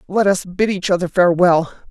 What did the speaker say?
Let us bid each other farewell.